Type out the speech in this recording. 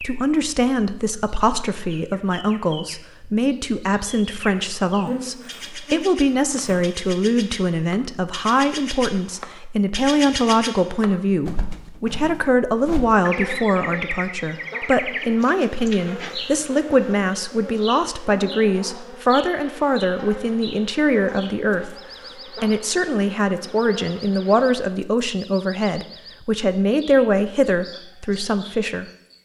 To understand this apostrophe of my uncle's, made to absent French savants, it will be necessary to allude to an event of high importance in a paleontological point of view, which had occurred a little while before our departure. But, in my opinion, this liquid mass would be lost by degrees farther and farther within the interior of the earth, and it certainly had its origin in the waters of the ocean overhead, which had made their way hither through some fissure.